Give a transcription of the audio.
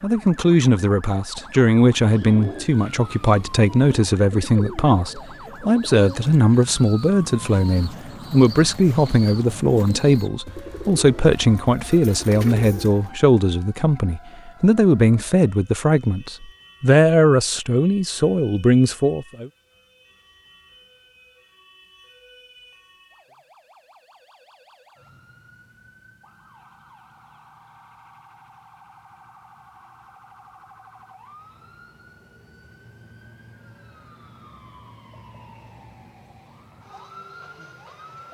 At the conclusion of the repast, during which I had been too much occupied to take notice of everything that passed, I observed that a number of small birds had flown in, and were briskly hopping over the floor and tables, also perching quite fearlessly on the heads or shoulders of the company, and that they were being fed with the fragments. "There a stony soil brings forth